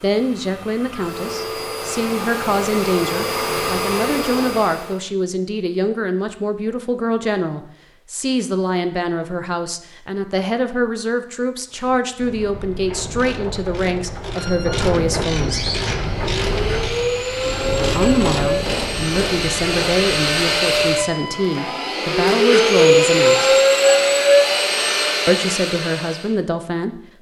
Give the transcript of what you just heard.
Then Jacqueline the Countess, seeing her cause in danger, like another Joan of Arc, though she was indeed a younger and much more beautiful girl general, seized the lion banner of her house, and at the head of her reserve troops charged through the open gate straight into the ranks of her victorious foes. On the morrow, a murky December day in the year 1417, the battle was droned as announced. First she said to her husband, the Dauphin,